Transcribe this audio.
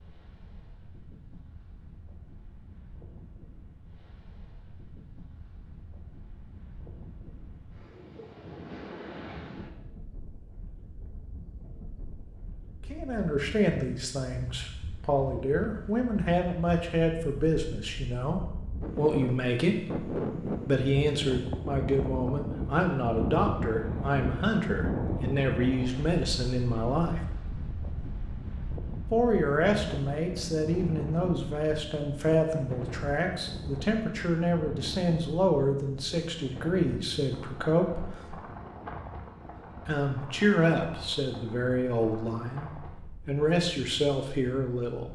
Can't understand these things, Polly dear. Women haven't much head for business, you know. Won't you make it? But he answered, my good woman, I'm not a doctor, I'm a hunter, and never used medicine in my life. Fourier estimates that even in those vast unfathomable tracts, the temperature never descends lower than 60 degrees, said Procope. Cheer up, said the very old lion, and rest yourself here a little.